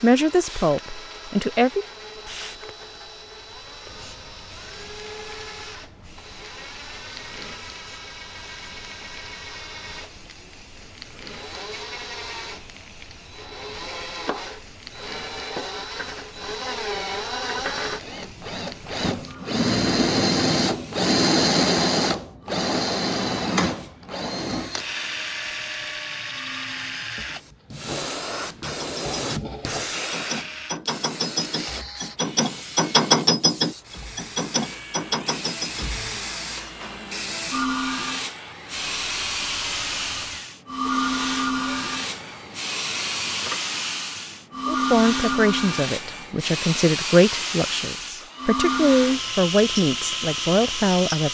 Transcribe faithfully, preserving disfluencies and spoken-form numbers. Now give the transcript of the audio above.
Measure this pulp into every foreign preparations of it, which are considered great luxuries, particularly for white meats like boiled fowl a la